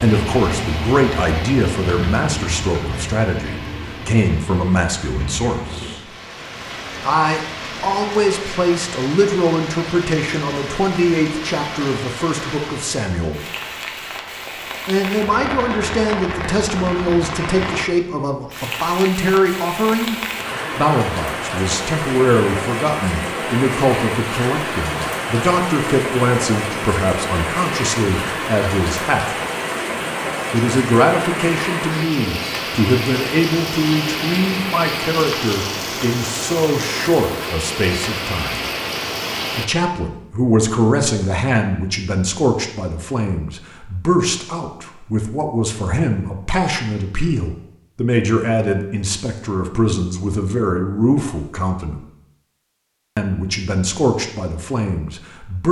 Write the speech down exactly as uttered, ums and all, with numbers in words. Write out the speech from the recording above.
And of course, the great idea for their masterstroke of strategy came from a masculine source. I always placed a literal interpretation on the twenty-eighth chapter of the first book of Samuel. And am I to understand that the testimonial is to take the shape of a, a voluntary offering? Balahart was temporarily forgotten in the cult of the collective. The doctor kept glancing, perhaps unconsciously, at his hat. It is a gratification to me to have been able to retrieve my character in so short a space of time. The chaplain, who was caressing the hand which had been scorched by the flames, burst out with what was for him a passionate appeal. The major added, Inspector of Prisons, with a very rueful countenance, and which had been scorched by the flames,